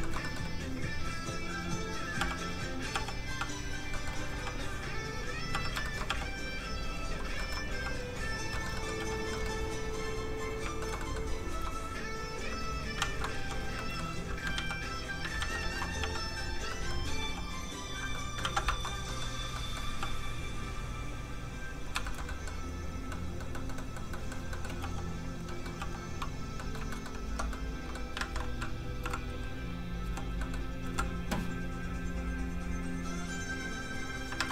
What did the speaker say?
(no speech)